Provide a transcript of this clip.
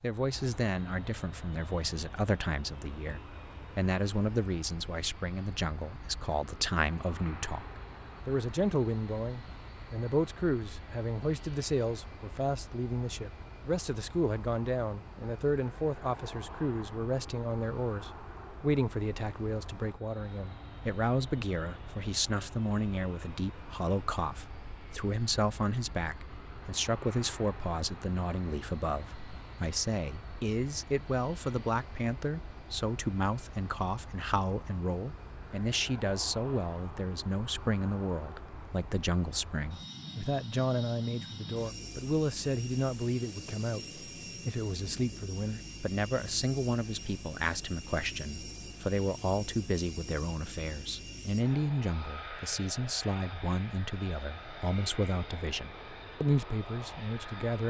Their voices then are different from their voices at other times of the year, and that is one of the reasons why spring in the jungle is called the time of new talk. There was a gentle wind blowing, and the boat's crews, having hoisted the sails, were fast leaving the ship. The rest of the school had gone down, and the 3rd and 4th officers' crews were resting on their oars, waiting for the attacked whales to break water again. It roused Bagheera, for he snuffed the morning air with a deep, hollow cough, threw himself on his back, and struck with his forepaws at the nodding leaf above. I say, is it well for the Black Panther so to mouth and cough and howl and roll? And this she does so well that there is no spring in the world like the jungle spring. With that, John and I made for the door, but Willis said he did not believe it would come out, if it was asleep for the winter. But never a single one of his people asked him a question, for they were all too busy with their own affairs. In Indian jungle, the seasons slide one into the other, almost without division. Newspapers in which to gather